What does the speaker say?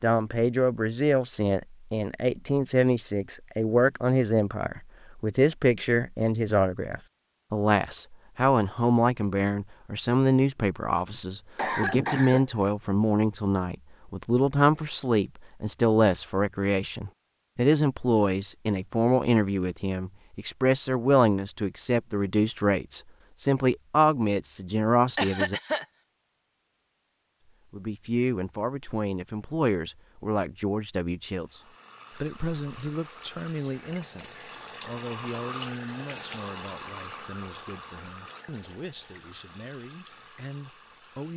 Dom Pedro Brazil sent in 1876 a work on his empire, with his picture and his autograph. Alas, how unhomelike and barren are some of the newspaper offices, where gifted men toil from morning till night, with little time for sleep and still less for recreation. That his employees, in a formal interview with him, expressed their willingness to accept the reduced rates, simply augments the generosity of his would be few and far between if employers were like George W. Childs. But at present he looked charmingly innocent, although he already knew much more about life than was good for him. He wished that we should marry, and